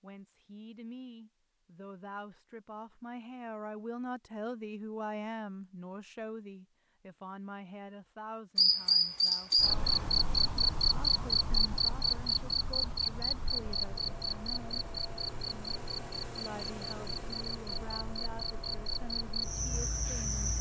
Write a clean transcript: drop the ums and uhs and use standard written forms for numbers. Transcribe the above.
Whence heed me, though thou strip off my hair, I will not tell thee who I am, nor show thee, if on my head 1,000 times thou fall. Awkward and proper, and shall scold dreadfully about this, I know. Lie beheld through a round aperture, semi-beauteous things